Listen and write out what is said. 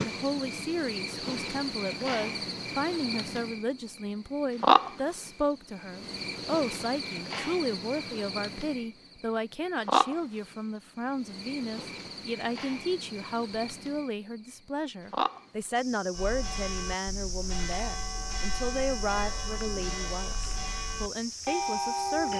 the holy Ceres, whose temple it was, finding her so religiously employed, thus spoke to her. O Psyche, truly worthy of our pity, though I cannot shield you from the frowns of Venus, yet I can teach you how best to allay her displeasure. They said not a word to any man or woman there, until they arrived where the lady was. Full and faithless of servants,